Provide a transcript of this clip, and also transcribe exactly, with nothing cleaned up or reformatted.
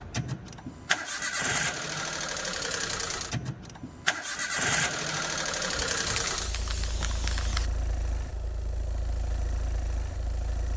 (no speech)